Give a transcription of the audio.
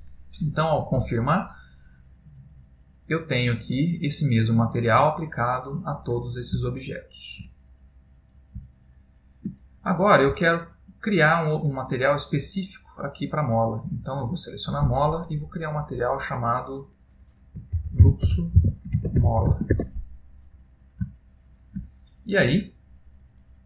Então, ao confirmar, eu tenho aqui esse mesmo material aplicado a todos esses objetos. Agora, eu quero criar um material específico aqui para a mola. Então, eu vou selecionar a mola e vou criar um material chamado fluxo mola. E aí,